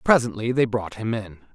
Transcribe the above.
Presently they brought him in.